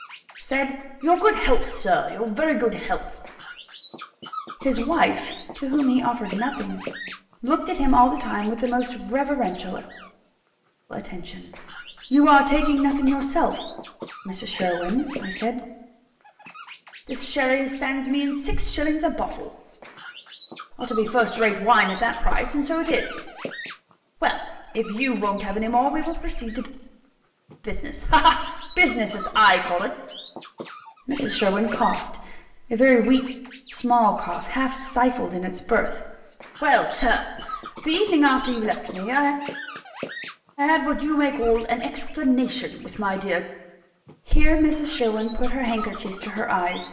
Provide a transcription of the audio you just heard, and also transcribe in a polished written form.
said, "Your good health, sir, your very good health." His wife, to whom he offered nothing, looked at him all the time with the most reverential attention. "You are taking nothing yourself, Mr. Sherwin," I said. "This sherry stands me in 6 shillings a bottle. Ought to be first-rate wine at that price, and so it is. Well, if you won't have any more, we will proceed to business. Ha ha! Business, as I call it." Mrs. Sherwin coughed, a very weak, small cough, half stifled in its birth. "Well, sir, the evening after you left me, I had what you may call an explanation with my dear—" Here Mrs. Sherwin put her handkerchief to her eyes,